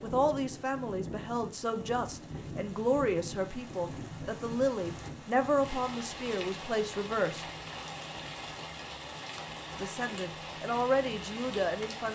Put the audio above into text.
With all these families beheld so just and glorious her people, that the lily never upon the spear was placed reversed. Descended, and already Giuda and Infante